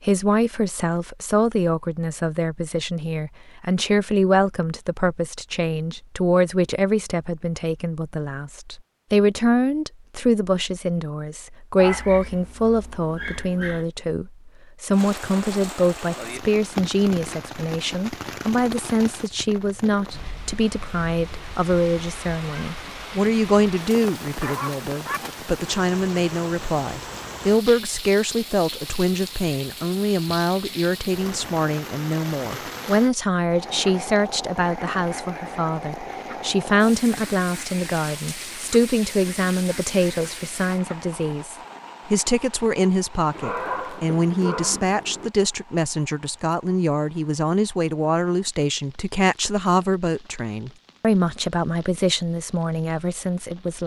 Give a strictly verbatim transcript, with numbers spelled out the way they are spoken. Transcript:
His wife herself saw the awkwardness of their position here and cheerfully welcomed the purposed change, towards which every step had been taken but the last. They returned through the bushes indoors, Grace walking full of thought between the other two, somewhat comforted both by Spear's ingenious explanation and by the sense that she was not to be deprived of a religious ceremony. "What are you going to do?" repeated Milburgh, but the Chinaman made no reply. Milburgh scarcely felt a twinge of pain, only a mild, irritating smarting and no more. When attired, she searched about the house for her father. She found him at last in the garden, stooping to examine the potatoes for signs of disease. His tickets were in his pocket, and when he dispatched the district messenger to Scotland Yard, he was on his way to Waterloo Station to catch the Havre boat train. Very much about my position this morning ever since it was